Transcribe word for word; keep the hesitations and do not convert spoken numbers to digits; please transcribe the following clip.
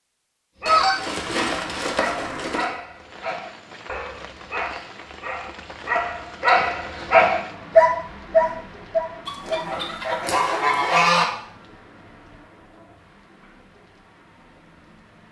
(no speech)